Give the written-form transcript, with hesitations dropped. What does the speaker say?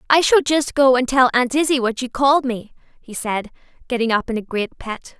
"I shall just go and tell Aunt Izzy what you called me," he said, getting up in a great pet.